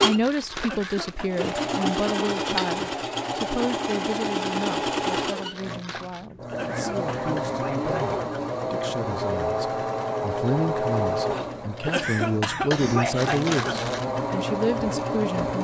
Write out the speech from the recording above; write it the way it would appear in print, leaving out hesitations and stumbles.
I noticed people disappear when but a little child, supposed they visited enough to have settled regions wild. It still appears to be bad. Dick shut his eyes. The flaming cones and Catherine wheels floated inside the woods. And she lived in seclusion from